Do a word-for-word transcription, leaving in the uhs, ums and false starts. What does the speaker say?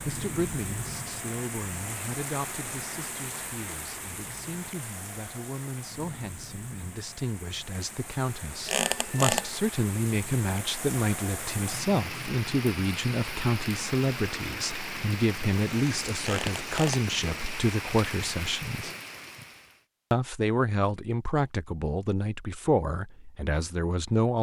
Mister Bridling's slow brain had adopted his sister's views, and it seemed to him that a woman so handsome and distinguished as the Countess must certainly make a match that might lift himself into the region of county celebrities, and give him at least a sort of cousinship to the quarter sessions. Thus they were held impracticable the night before, and as there was no